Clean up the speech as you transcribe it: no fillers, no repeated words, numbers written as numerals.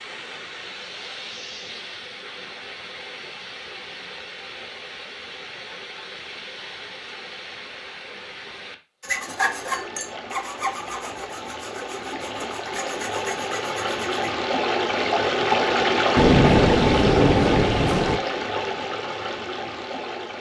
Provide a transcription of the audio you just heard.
(no speech)